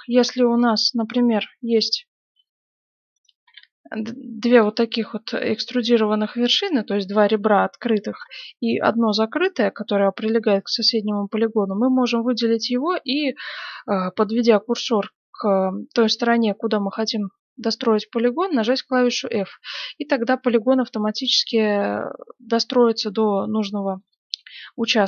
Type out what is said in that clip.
если у нас, например, есть две вот таких вот экструдированных вершины, то есть два ребра открытых и одно закрытое, которое прилегает к соседнему полигону, мы можем выделить его и, подведя курсор к той стороне, куда мы хотим достроить полигон, нажать клавишу F. И тогда полигон автоматически достроится до нужного участка.